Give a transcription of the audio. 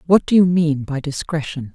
What do you mean by discretion?